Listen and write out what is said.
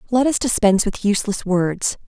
Let us dispense with useless words.